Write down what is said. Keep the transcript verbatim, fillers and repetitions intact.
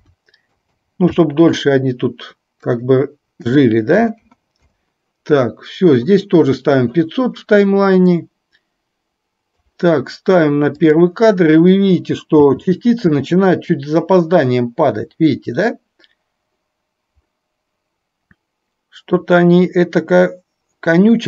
Ну, чтобы дольше они тут как бы жили, да? Так, все, здесь тоже ставим пятьсот в таймлайне. Так, ставим на первый кадр, и вы видите, что частицы начинают чуть с запозданием падать. Видите, да? Что-то они этакое конючат.